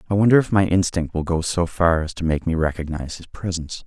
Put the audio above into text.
I wonder if my instinct will go so far as to make me recognize his presence.